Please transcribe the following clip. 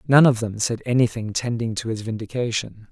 None of them said anything tending to his vindication.